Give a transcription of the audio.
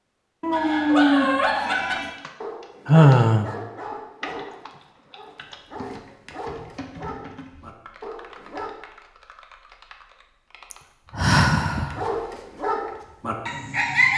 (no speech)